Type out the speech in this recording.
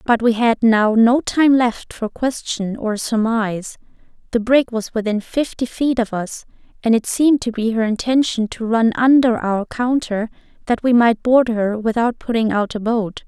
But we had now no time left for question or surmise. The brig was within 50 feet of us, and it seemed to be her intention to run under our counter, that we might board her without putting out a boat.